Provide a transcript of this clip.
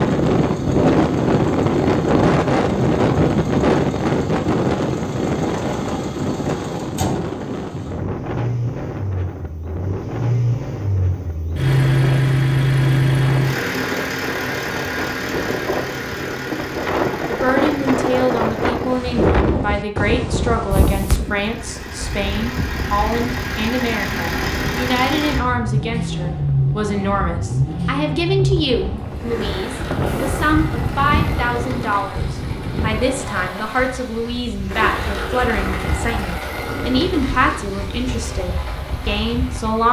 By the great struggle against France, Spain, Holland, and America, united in arms against her, was enormous. I have given to you, Louise, the sum of $5,000. By this time, the hearts of Louise and Bat were fluttering with excitement, and even Patsy looked interested. Game, so long